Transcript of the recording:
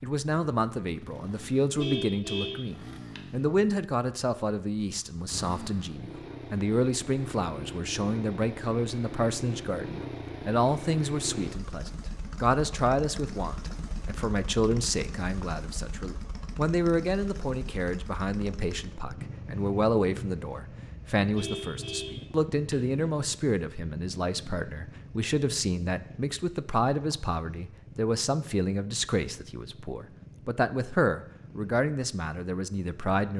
It was now the month of April, and the fields were beginning to look green, and the wind had got itself out of the east and was soft and genial, and the early spring flowers were showing their bright colors in the parsonage garden, and all things were sweet and pleasant. God has tried us with want, and for my children's sake I am glad of such relief. When they were again in the pony carriage behind the impatient Puck, and were well away from the door, Fanny was the first to speak. Looked into the innermost spirit of him and his life's partner, we should have seen that, mixed with the pride of his poverty, there was some feeling of disgrace that he was poor, but that with her, regarding this matter, there was neither pride nor